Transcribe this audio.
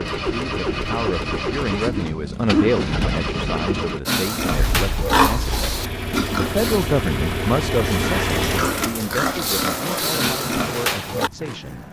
The power of procuring revenue is unavailing when exercised over the states and their collective finances. The federal government must of necessity be invested with an unparalleled power of taxation